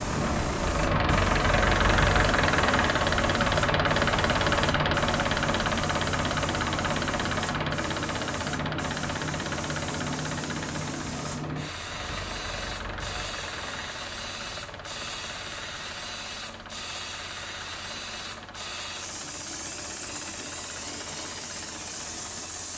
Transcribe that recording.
(no speech)